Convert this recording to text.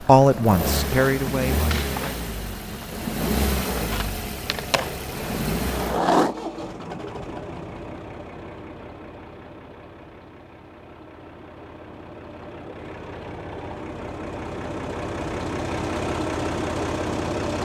all at once, carried away by...